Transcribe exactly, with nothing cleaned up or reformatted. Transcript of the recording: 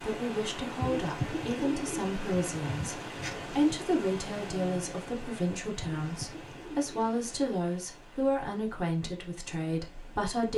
that we wish to hold up, even to some Parisians, and to the retail dealers of the provincial towns, as well as to those who are unacquainted with trade, but are